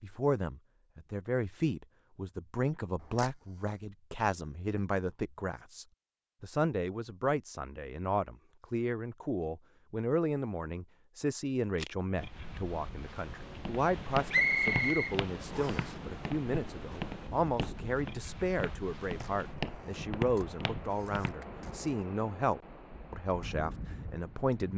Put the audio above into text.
Before them, at their very feet, was the brink of a black, ragged chasm hidden by the thick grass. The Sunday was a bright Sunday in autumn, clear and cool, when early in the morning Sissy and Rachel met to walk in the country. The wide prospect, so beautiful in its stillness but a few minutes ago, almost carried despair to her brave heart as she rose and looked all round her, seeing no help. Hellshaft, an appointed